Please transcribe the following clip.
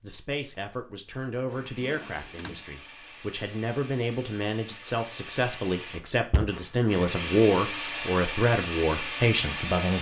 The space effort was turned over to the aircraft industry, which had never been able to manage itself successfully except under the stimulus of war or a threat of war. Patience above all